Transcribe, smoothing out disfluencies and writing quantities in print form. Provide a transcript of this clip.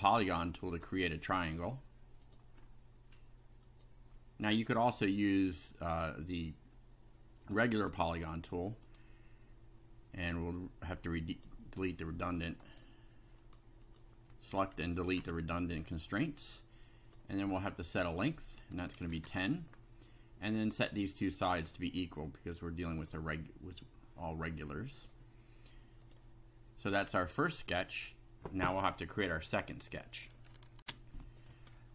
polygon tool to create a triangle. Now you could also use the regular polygon tool, and we'll have to delete the redundant. Select and delete the redundant constraints, and then we'll have to set a length, and that's going to be 10, and then set these two sides to be equal because we're dealing with all regulars. So that's our first sketch. Now we'll have to create our second sketch.